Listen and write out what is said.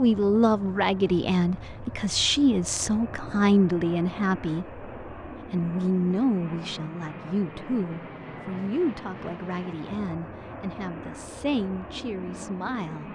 We love Raggedy Ann because she is so kindly and happy. And we know we shall like you too, for you talk like Raggedy Ann and have the same cheery smile.